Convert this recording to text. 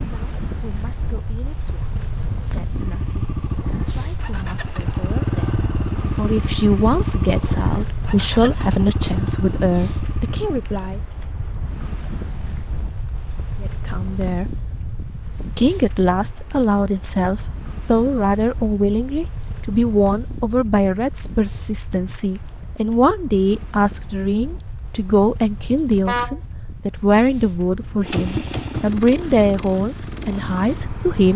"We must go in at once," said Snati. "Try to master her then, for if she once gets out we shall have no chance with her." The King replied he had come there. The King at last allowed himself, though rather unwillingly, to be won over by Red's persistency, and one day asked Ring to go and kill the oxen that were in the wood for him, and bring their horns and hides to him